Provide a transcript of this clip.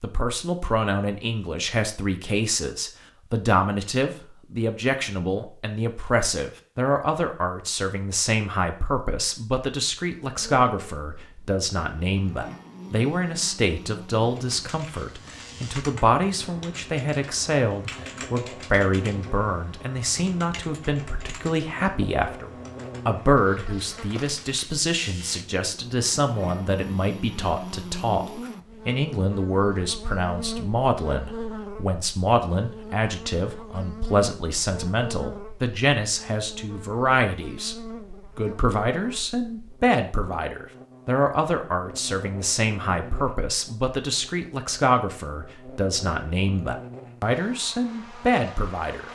The personal pronoun in English has three cases: the dominative, the objectionable, and the oppressive. There are other arts serving the same high purpose, but the discreet lexicographer does not name them. They were in a state of dull discomfort until the bodies from which they had exhaled were buried and burned, and they seemed not to have been particularly happy after. A bird whose thievish disposition suggested to someone that it might be taught to talk. In England, the word is pronounced maudlin, whence maudlin, adjective, unpleasantly sentimental. The genus has two varieties: good providers and bad providers. There are other arts serving the same high purpose, but the discreet lexicographer does not name them. Providers and bad providers.